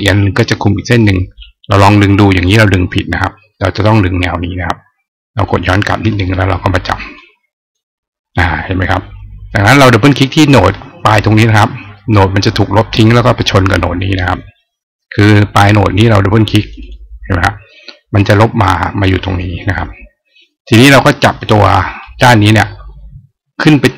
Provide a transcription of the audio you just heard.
อีกอันนึงก็จะคุมอีกเส้นหนึ่งเราลองดึงดูอย่างนี้เราดึงผิดนะครับเราจะต้องดึงแนวนี้นะครับเรากดย้อนกลับนิดนึงแล้วเราก็มาจับเห็นไหมครับดังนั้นเราดับเบิลคลิกที่โหนดปลายตรงนี้นะครับโหนดมันจะถูกลบทิ้งแล้วก็ไปชนกับโหนดนี้นะครับคือปลายโหนดนี้เราดับเบิลคลิกเห็นไหมครับมันจะลบมาอยู่ตรงนี้นะครับทีนี้เราก็จับตัวด้านนี้เนี่ยขึ้นไป